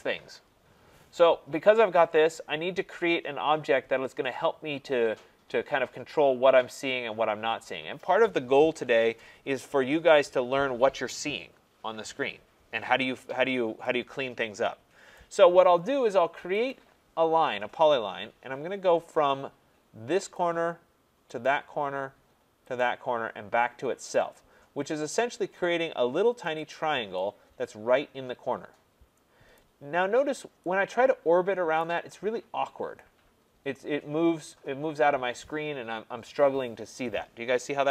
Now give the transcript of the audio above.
things. So because I've got this, I need to create an object that is going to help me to kind of control what I'm seeing and what I'm not seeing. And part of the goal today is for you guys to learn what you're seeing on the screen and how do you clean things up. So what I'll do is I'll create a line, a polyline, and I'm going to go from this corner to that corner to that corner and back to itself, which is essentially creating a little tiny triangle that's right in the corner. Now notice when I try to orbit around that, it's really awkward. It moves out of my screen and I'm struggling to see that. Do you guys see how that